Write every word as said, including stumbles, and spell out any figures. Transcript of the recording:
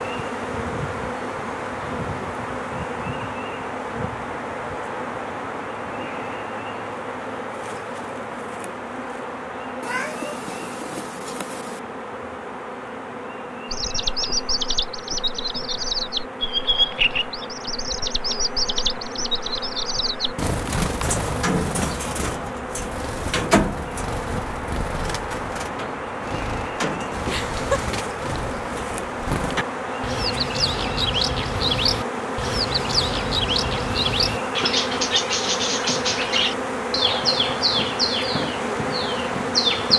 (no speech)